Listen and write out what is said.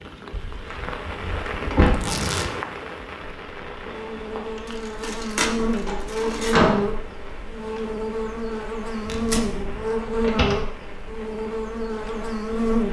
(no speech)